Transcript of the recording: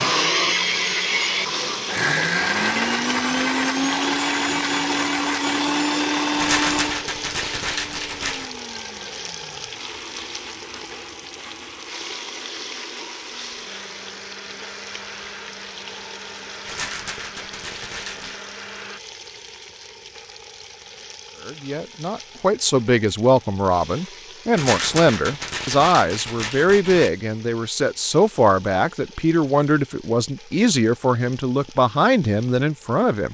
Yet not quite so big as Welcome Robin, and more slender. His eyes were very big, and they were set so far back that Peter wondered if it wasn't easier for him to look behind him than in front of him.